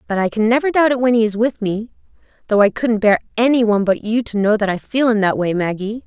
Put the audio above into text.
But I can never doubt it when he is with me, though I couldn't bear anyone but you to know that I feel in that way, Maggie.